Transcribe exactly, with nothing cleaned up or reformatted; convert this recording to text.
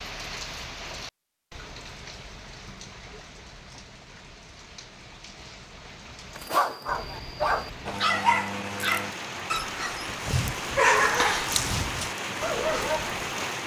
(no speech)